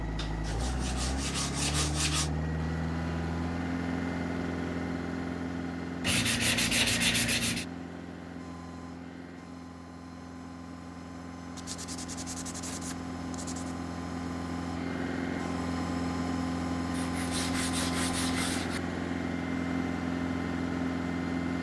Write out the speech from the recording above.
(no speech)